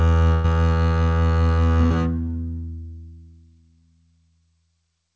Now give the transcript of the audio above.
(no speech)